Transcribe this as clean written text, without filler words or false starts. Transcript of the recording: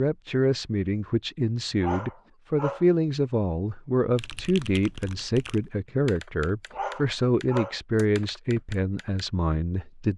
rapturous meeting which ensued, for the feelings of all were of too deep and sacred a character for so inexperienced a pen as mine did